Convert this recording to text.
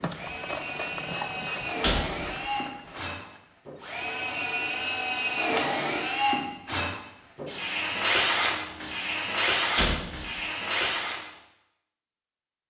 (no speech)